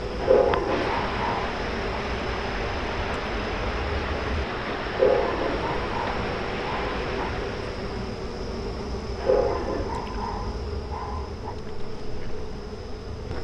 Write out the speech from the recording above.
(no speech)